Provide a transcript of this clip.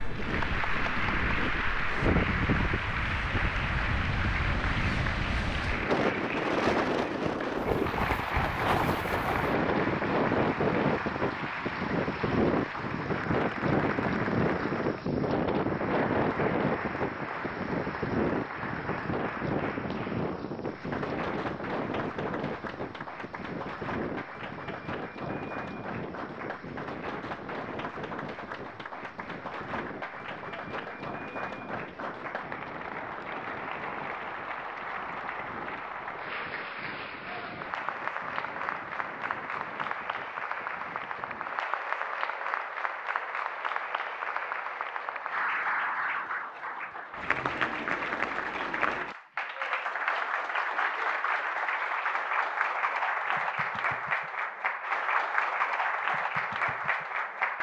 (no speech)